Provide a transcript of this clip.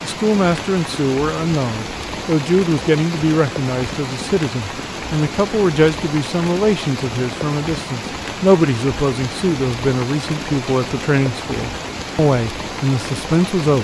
Schoolmaster and Sue were unknown, though Jude was getting to be recognized as a citizen, and the couple were judged to be some relations of his from a distance. Nobody supposing Sue to have been a recent pupil at the training school. Away, and the suspense was over.